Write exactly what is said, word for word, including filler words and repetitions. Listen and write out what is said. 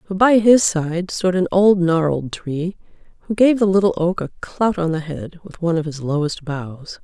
By his side stood an old gnarled tree, who gave the little oak a clout on the head with one of his lowest boughs.